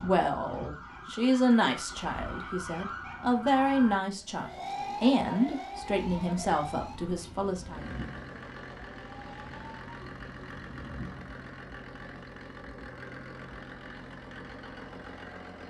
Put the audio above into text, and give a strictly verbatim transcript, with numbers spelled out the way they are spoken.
Well, she's a nice child, he said. A very nice child. And, straightening himself up to his fullest height,